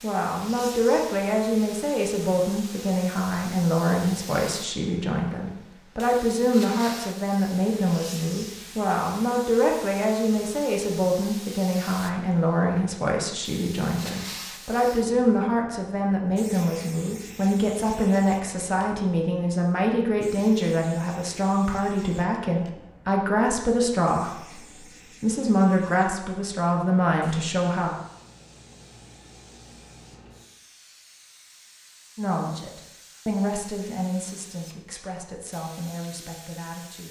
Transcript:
Wow. Not directly, as you may say, said Bolton, beginning high and lowering his voice as she rejoined them. But I presume the hearts of them that made them was moved. Well, not directly, as you may say, said Bolton, beginning high and lowering his voice as she rejoined them. But I presume the hearts of them that made them was moved. When he gets up in the next society meeting, there's a mighty great danger that he'll have a strong party to back him. I grasp at a straw. Mrs. Munger grasped at the straw of the mind to show how. Acknowledge it. Something restive and insistent expressed itself in their respective attitudes.